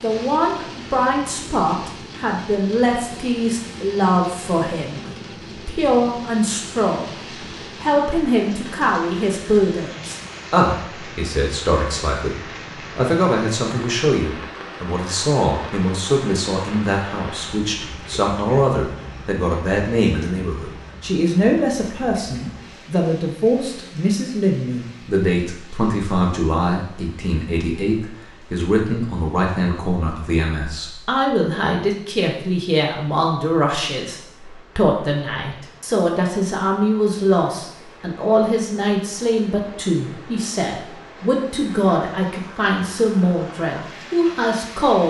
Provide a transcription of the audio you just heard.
The one bright spot had been Lefty's love for him, pure and strong, helping him to carry his burdens. "Ah," he said, starting slightly. "I forgot I had something to show you." And what he saw, he most certainly saw in that house, which, somehow or other, had got a bad name in the neighborhood. "She is no less a person than the divorced Mrs. Linley." The date, 25 July 1888, is written on the right-hand corner of the MS. "I will hide it carefully here among the rushes," thought the knight. "Saw that his army was lost, and all his knights slain but 2, he said. Would to God I could find Sir Mordred, who has called